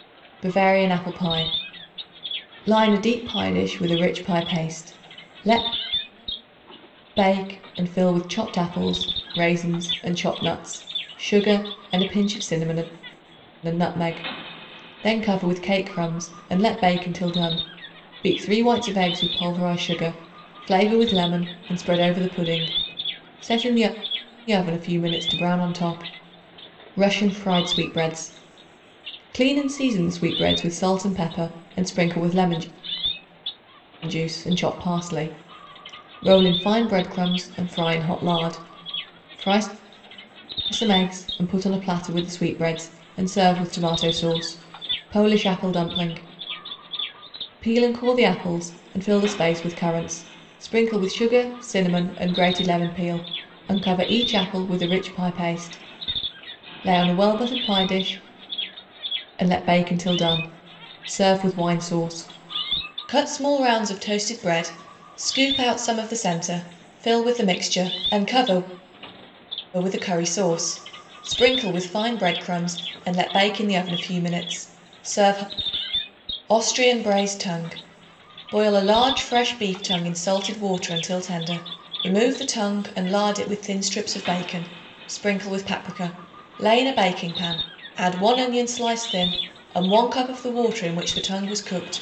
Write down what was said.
Bavarian apple pie. Line a deep pie dish with a rich pie paste. Bake and fill with chopped apples, raisins and chopped nuts, sugar and a pinch of cinnamon and nutmeg. Then cover with cake crumbs and let bake until done. Beat 3 whites of eggs with pulverised sugar, flavour with lemon and spread over the pudding. Set in the oven a few minutes to brown on top. Russian fried sweetbreads. Clean and season the sweetbreads with salt and pepper and sprinkle with lemon juice and chopped parsley. Roll in fine breadcrumbs and fry in hot lard. Fry some eggs and put on a platter with the sweetbreads and serve with tomato sauce. Polish apple dumpling. Peel and core the apples and fill the space with currants. Sprinkle with sugar, cinnamon and grated lemon peel and cover each apple with a rich pie paste. Lay on a well-buttered pie dish and let bake until done. Serve with wine sauce. Cut small rounds of toasted bread, scoop out some of the centre, fill with the mixture and cover with a curry sauce. Sprinkle with fine breadcrumbs and let bake in the oven a few minutes. Serve. Austrian braised tongue. Boil a large fresh beef tongue in salted water until tender. Remove the tongue and lard it with thin strips of bacon. Sprinkle with paprika. Lay in a baking pan. Add 1 onion sliced thin and 1 cup of the water in which the tongue was cooked.